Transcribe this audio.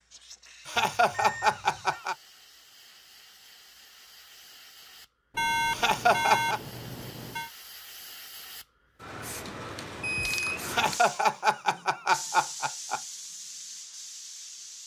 (no speech)